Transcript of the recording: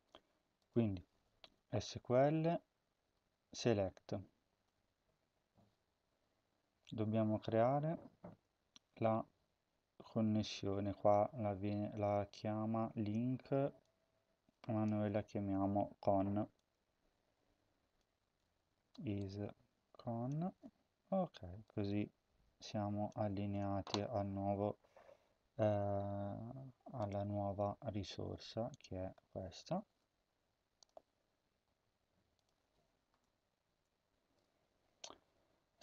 Quindi SQL select, dobbiamo creare la connessione, qua la chiama link, ma noi la chiamiamo con, ok, così siamo allineati al nuovo alla nuova risorsa che è questa.